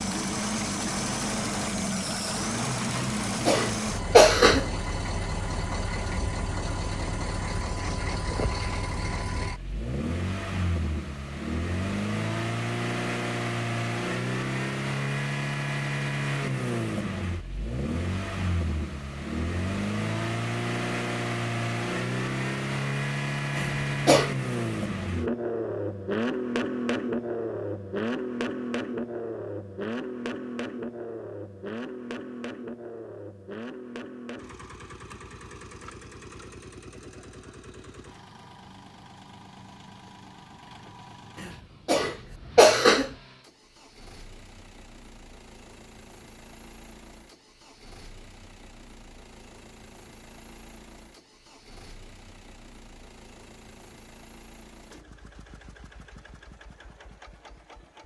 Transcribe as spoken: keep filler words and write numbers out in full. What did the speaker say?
(no speech)